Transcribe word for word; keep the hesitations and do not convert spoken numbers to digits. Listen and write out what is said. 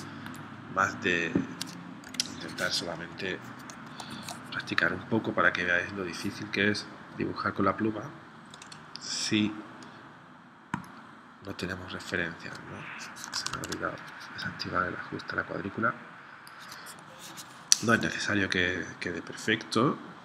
más de intentar solamente practicar un poco para que veáis lo difícil que es dibujar con la pluma si no tenemos referencias, ¿no? Se me ha olvidado desactivar el ajuste a la cuadrícula. No es necesario que quede perfecto.